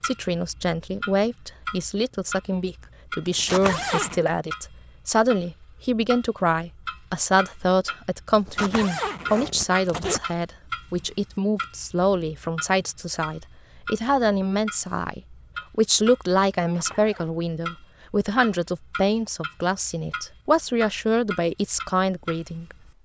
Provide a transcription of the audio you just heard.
Citrinus gently waved his little sucking beak to be sure he still had it. Suddenly he began to cry. A sad thought had come to him. On each side of its head, which it moved slowly from side to side, it had an immense eye, which looked like a hemispherical window, with hundreds of panes of glass in it. Was reassured by its kind greeting.